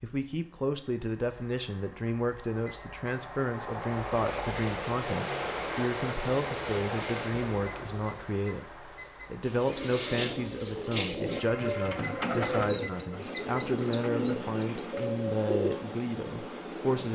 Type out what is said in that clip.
If we keep closely to the definition that dream work denotes the transference of dream thoughts to dream content, we are compelled to say that the dream work is not creative. It develops no fancies of its own, it judges nothing, decides nothing, after the manner of the mind in the Guido, forces